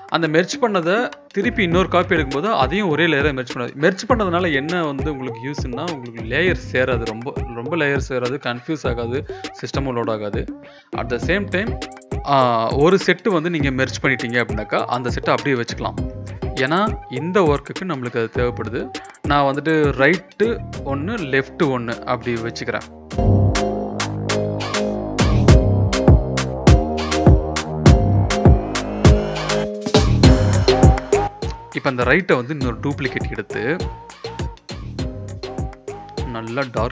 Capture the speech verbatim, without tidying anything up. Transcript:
அந்த மெர்ஜ் பண்ணதை திருப்பி இன்னொரு காப்பி எடுக்கும்போது அதையும் ஒரே லேயராக மெர்ஜ் பண்ணாது. மெர்ஜ் பண்ணதுனால என்ன வந்து உங்களுக்கு யூஸ்ன்னா, உங்களுக்கு லேயர் சேராது, ரொம்ப ரொம்ப லேயர் சேராது, கன்ஃபியூஸ் ஆகாது, சிஸ்டமும் லோட் ஆகாது. அட் த சேம் டைம் ஒரு செட்டு வந்து நீங்கள் மெர்ஜ் பண்ணிட்டீங்க அப்படின்னாக்கா அந்த செட்டை அப்படியே வச்சுக்கலாம். ஏன்னா இந்த ஒர்க்குக்கு நம்மளுக்கு அது தேவைப்படுது. நான் வந்துட்டு ரைட்டு ஒன்று லெஃப்ட்டு ஒன்று அப்படி வச்சுக்கிறேன். இப்போ அந்த ரைட்டை வந்து இன்னொரு டூப்ளிகேட் எடுத்து நல்லா டார்க்